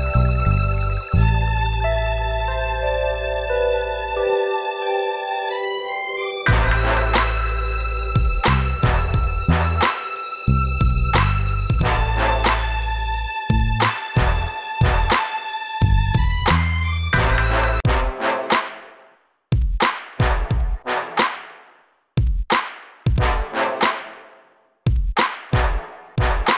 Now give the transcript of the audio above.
(no speech)